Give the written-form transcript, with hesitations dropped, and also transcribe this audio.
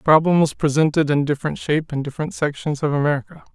Problem was presented in different shape in different sections of America.